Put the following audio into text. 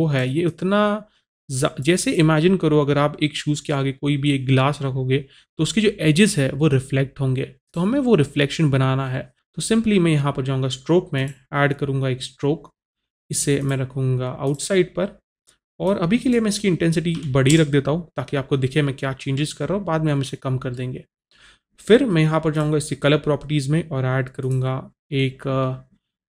वो है ये उतना, जैसे इमेजिन करो अगर आप एक शूज़ के आगे कोई भी एक गिलास रखोगे तो उसके जो एजेस है वो रिफ्लेक्ट होंगे, तो हमें वो रिफ्लेक्शन बनाना है। तो सिंपली मैं यहाँ पर जाऊँगा स्ट्रोक में, ऐड करूँगा एक स्ट्रोक, इसे मैं रखूँगा आउटसाइड पर, और अभी के लिए मैं इसकी इंटेंसिटी बड़ी रख देता हूँ ताकि आपको दिखे मैं क्या चेंजेस कर रहा हूँ, बाद में हम इसे कम कर देंगे। फिर मैं यहाँ पर जाऊँगा इसकी कलर प्रॉपर्टीज़ में और ऐड करूँगा एक